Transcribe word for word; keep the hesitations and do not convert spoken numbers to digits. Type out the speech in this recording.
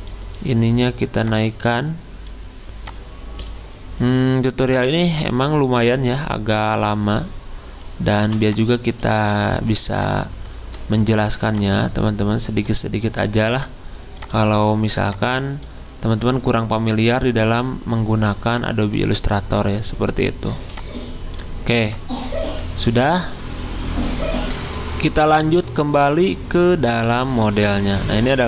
ininya kita naikkan. hmm, tutorial ini emang lumayan ya, agak lama, dan biar juga kita bisa menjelaskannya teman-teman sedikit-sedikit aja lah. Kalau misalkan teman-teman kurang familiar di dalam menggunakan Adobe Illustrator ya, seperti itu. Oke, sudah. Kita lanjut kembali ke dalam modelnya. Nah, ini adalah